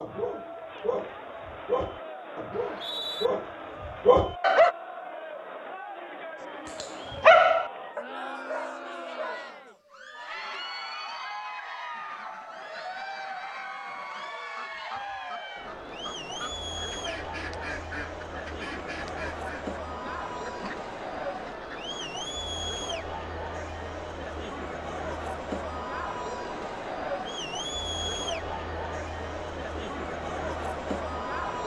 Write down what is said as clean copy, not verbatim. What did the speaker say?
(no speech)